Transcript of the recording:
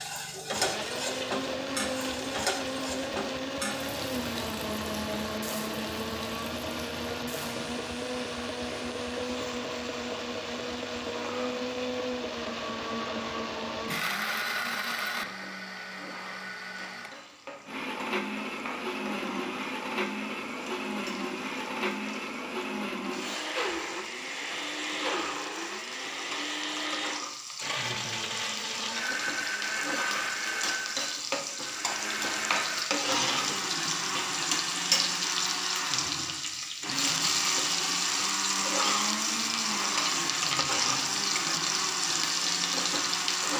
(no speech)